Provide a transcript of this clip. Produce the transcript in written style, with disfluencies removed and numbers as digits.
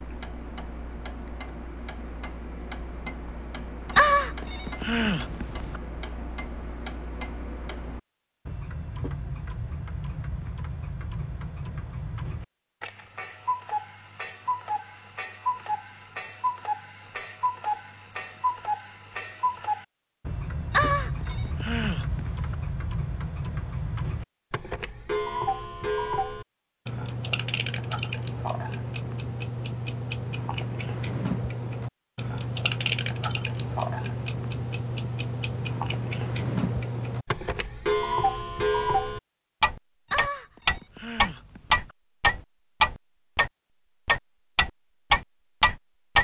(no speech)